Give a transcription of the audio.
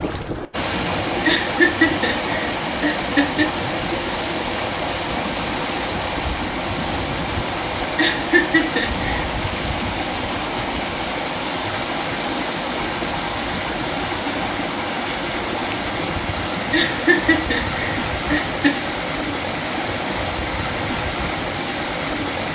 (no speech)